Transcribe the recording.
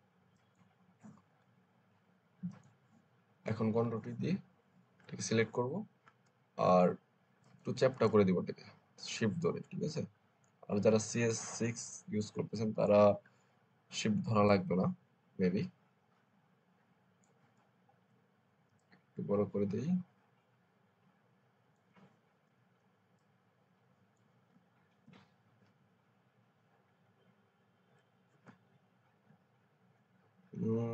এখন control T দিয়ে এটাকে সিলেক্ট করব আর একটু চ্যাপটা করে দিব এটাকে শিফট ধরে, ঠিক আছে। আর যারা CS6 ইউজ করতেছেন তারা শিফট ধরা লাগবে না, মেবি একটু বড় করে দেই।